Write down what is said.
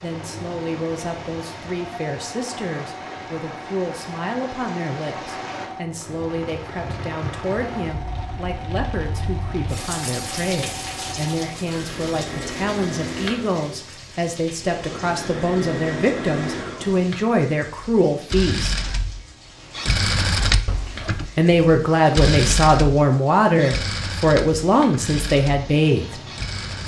Then slowly rose up those three fair sisters, with a cruel smile upon their lips, and slowly they crept down toward him, like leopards who creep upon their prey, and their hands were like the talons of eagles, as they stepped across the bones of their victims to enjoy their cruel feast. And they were glad when they saw the warm water, for it was long since they had bathed.